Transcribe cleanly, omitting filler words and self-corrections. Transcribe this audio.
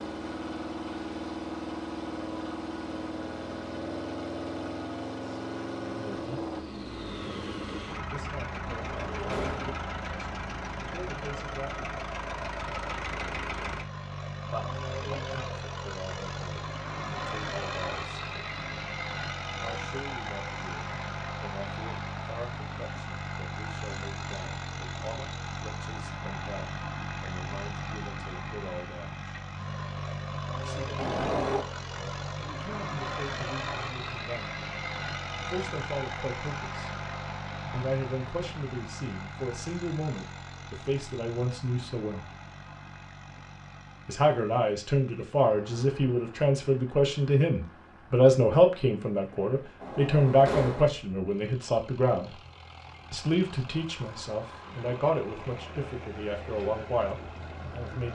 First I thought it quite hopeless, and I had unquestionably seen, for a single moment, the face that I once knew so well. His haggard eyes turned to Defarge as if he would have transferred the question to him, but as no help came from that quarter, they turned back on the questioner when they had sought the ground. It's leave to teach myself, and I got it with much difficulty after a long while. I have made